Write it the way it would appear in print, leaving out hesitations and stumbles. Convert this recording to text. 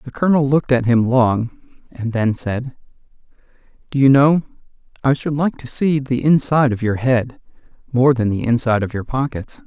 The colonel looked at him long, and then said, "Do you know, I should like to see the inside of your head, more than the inside of your pockets."